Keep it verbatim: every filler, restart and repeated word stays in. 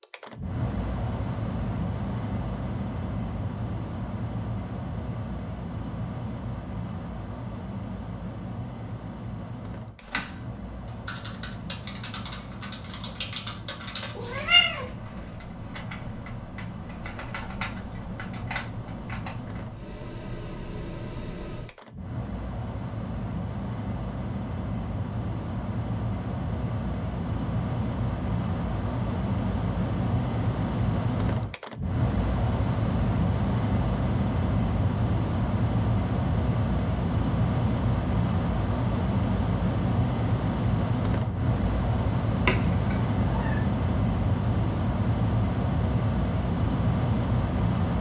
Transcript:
(no speech)